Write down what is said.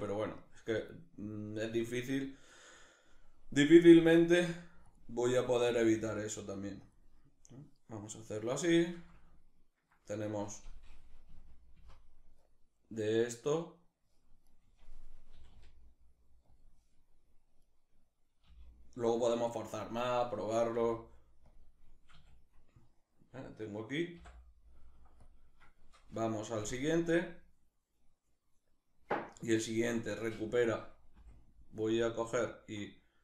Pero bueno, es que es difícil. Difícilmente voy a poder evitar eso también. Vamos a hacerlo así. Tenemos de esto. Luego podemos forzar más, probarlo. Tengo aquí. Vamos al siguiente. Y el siguiente recupera. Voy a coger y